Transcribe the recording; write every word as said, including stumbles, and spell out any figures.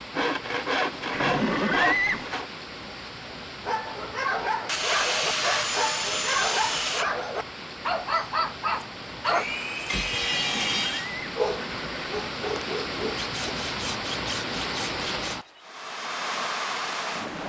(no speech)